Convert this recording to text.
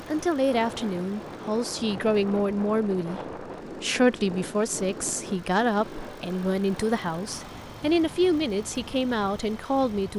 Until late afternoon, Halsey growing more and more moody. Shortly before 6, he got up and went into the house, and in a few minutes he came out and called me to